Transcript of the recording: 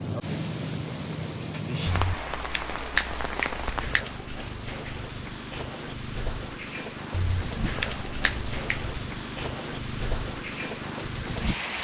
(no speech)